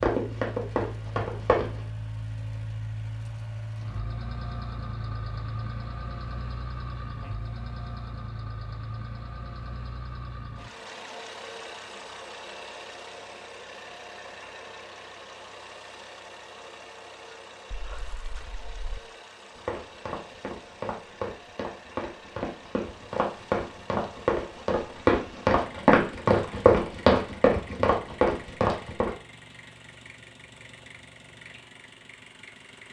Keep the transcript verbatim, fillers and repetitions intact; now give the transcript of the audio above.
(no speech)